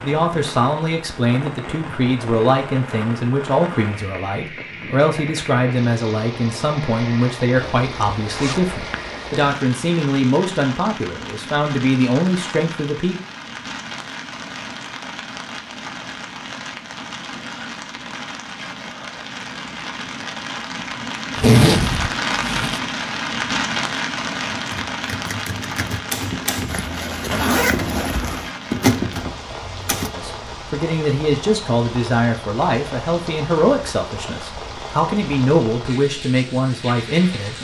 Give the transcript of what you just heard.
The author solemnly explained that the two creeds were alike in things in which all creeds are alike, or else he described them as alike in some point in which they are quite obviously different. The doctrine seemingly most unpopular was found to be the only strength of the people. Forgetting that he has just called the desire for life a healthy and heroic selfishness. How can it be noble to wish to make one's life infinite